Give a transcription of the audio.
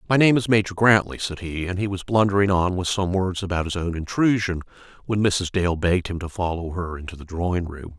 "My name is Major Grantley," said he, and he was blundering on with some words about his own intrusion when Mrs. Dale begged him to follow her into the drawing-room.